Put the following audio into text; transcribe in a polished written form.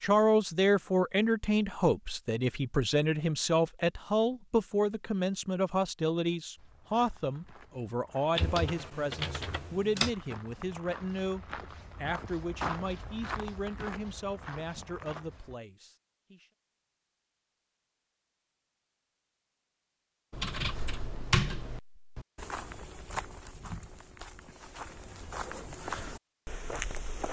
Charles therefore entertained hopes that if he presented himself at Hull before the commencement of hostilities, Hotham, overawed by his presence, would admit him with his retinue, after which he might easily render himself master of the place.